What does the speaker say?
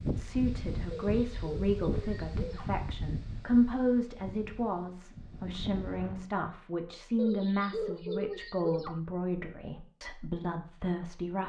suited her graceful, regal figure to perfection, composed as it was of shimmering stuff which seemed a mass of rich gold embroidery. Bloodthirsty